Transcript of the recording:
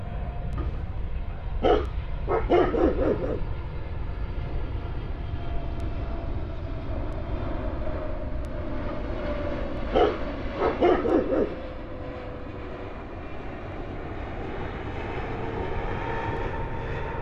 (no speech)